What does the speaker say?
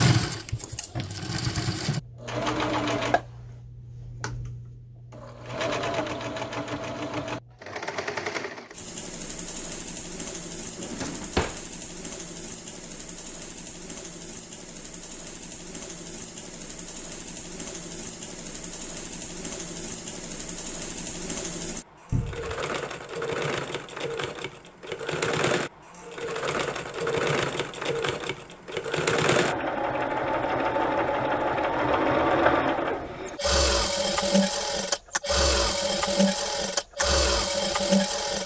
(no speech)